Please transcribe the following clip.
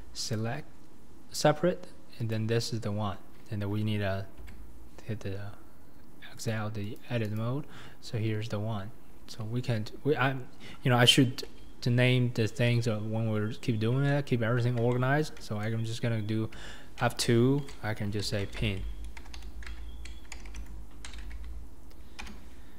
select separate, and then this is the one, and then we need to hit the exit out the edit mode. So here's the one. So we can, I should to name the things when we keep doing that, keep everything organized. So I'm just gonna do F2. I can just say pin.